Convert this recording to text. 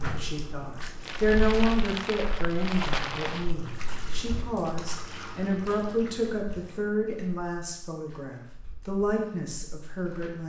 she thought. "They're no longer fit for anybody but me." She paused, and abruptly took up the third and last photograph, the likeness of Herbert Lenox.